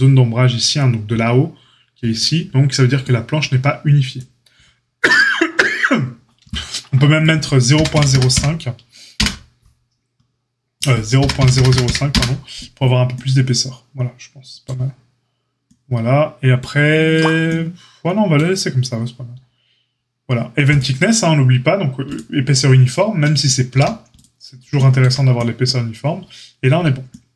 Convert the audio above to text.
zone d'ombrage ici, hein, donc de là-haut, qui est ici. Donc ça veut dire que la planche n'est pas unifiée. On peut même mettre 0.05. 0.005, pardon, pour avoir un peu plus d'épaisseur. Voilà, je pense, c'est pas mal. Voilà, et après... Voilà, on va la laisser comme ça, c'est pas mal. Voilà, event thickness, hein, on n'oublie pas, donc épaisseur uniforme, même si c'est plat, c'est toujours intéressant d'avoir l'épaisseur uniforme. Et là, on est bon.